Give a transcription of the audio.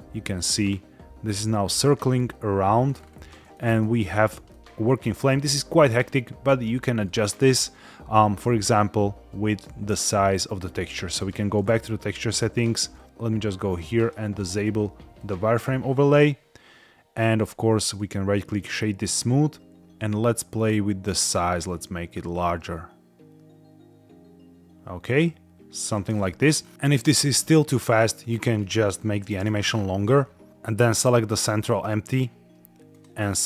you can see this is now circling around, and we have working flame. This is quite hectic, but you can adjust this, for example, with the size of the texture. So we can go back to the texture settings. Let me just go here and disable the wireframe overlay. And of course, we can right click, shade this smooth, and let's play with the size. Let's make it larger. Okay, something like this. And if this is still too fast, you can just make the animation longer and then select the central empty and